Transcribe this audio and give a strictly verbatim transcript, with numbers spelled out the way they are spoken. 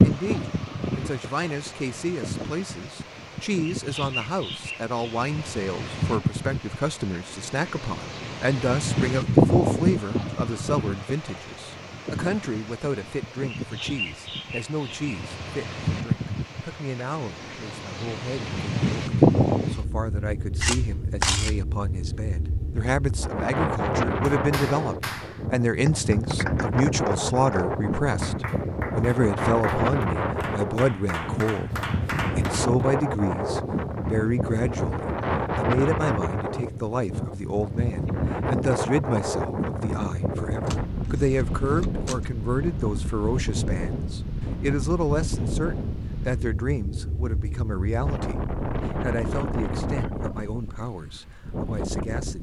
Indeed, in such vinous caseous places, cheese is on the house at all wine sales for prospective customers to snack upon, and thus bring out the full flavor of the cellared vintages. A country without a fit drink for cheese has no cheese fit for drink. It took me an hour to place my whole head in the so far that I could see him as he lay upon his bed. Their habits of agriculture would have been developed, and their instincts of mutual slaughter repressed. Whenever it fell upon me, my blood ran cold, and so by degrees, very gradually, I made up my mind to take the life of the old man, and thus rid myself of the eye forever. Could they have curbed or converted those ferocious bands? It is little less than certain that their dreams would have become a reality, had I felt the extent of my own powers, of my sagacity,